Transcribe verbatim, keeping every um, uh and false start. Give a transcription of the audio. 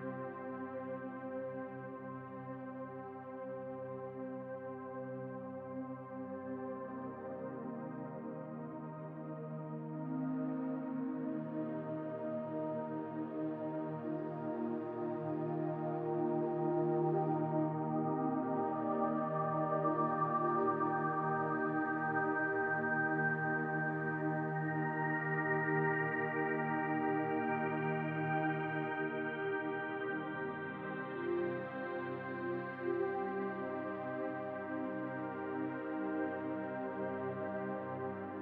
(no speech)